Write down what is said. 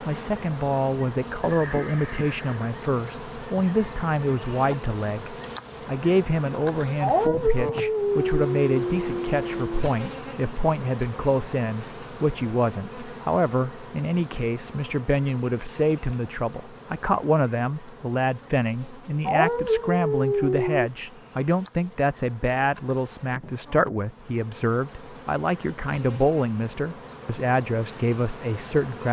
My second ball was a colorable imitation of my first, only this time it was wide to leg. I gave him an overhand full pitch, which would have made a decent catch for Point if Point had been close in, which he wasn't. However, in any case, Mr. Benyon would have saved him the trouble. I caught one of them, the lad Fenning, in the act of scrambling through the hedge. "I don't think that's a bad little smack to start with," he observed. "I like your kind of bowling, mister." His address gave us a certain